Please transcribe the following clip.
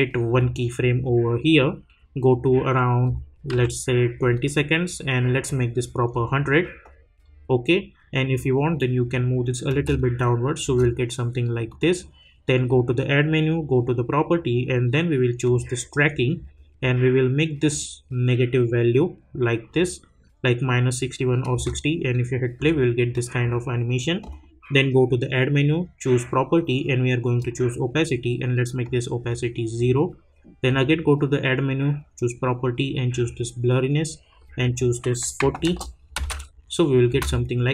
one keyframe over here, go to around, let's say 20 seconds, and let's make this proper 100. Okay, and if you want, then you can move this a little bit downwards, so we'll get something like this. Then go to the add menu, go to the property, and then we will choose this tracking, and we will make this negative value like this, like -61 or 60, and if you hit play, we will get this kind of animation. Then go to the add menu, choose property, and we are going to choose opacity, and let's make this opacity 0. Then again go to the add menu, choose property, and choose this blurriness, and choose this 40. So we will get something like